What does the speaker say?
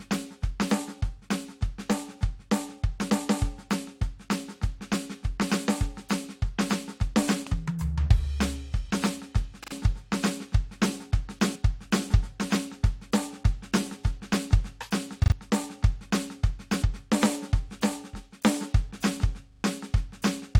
(no speech)